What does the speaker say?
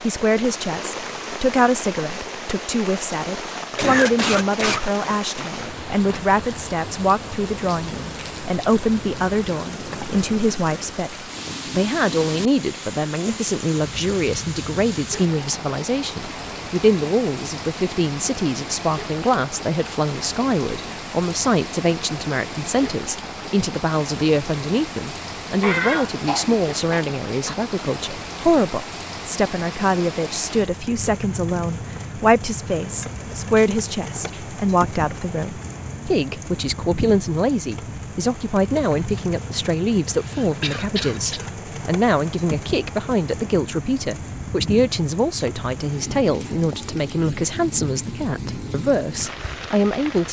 He squared his chest, took out a cigarette, took 2 whiffs at it, flung it into a mother-of-pearl ashtray, and with rapid steps walked through the drawing room and opened the other door into his wife's bedroom. They had all they needed for their magnificently luxurious and degraded scheme of civilization. Within the walls of the 15 cities of sparkling glass they had flung skyward, on the sites of ancient American centres, into the bowels of the earth underneath them, and into relatively small surrounding areas of agriculture. Horrible. Stepan Arkadyevitch stood a few seconds alone, wiped his face, squared his chest, and walked out of the room. Pig, which is corpulent and lazy, is occupied now in picking up the stray leaves that fall from the cabbages, and now in giving a kick behind at the gilt repeater, which the urchins have also tied to his tail in order to make him look as handsome as the cat. Reverse, I am able to